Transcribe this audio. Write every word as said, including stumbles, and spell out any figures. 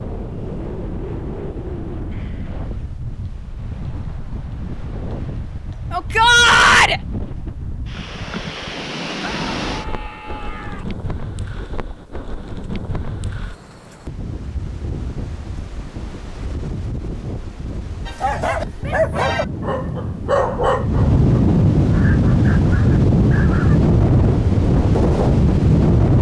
Oh God!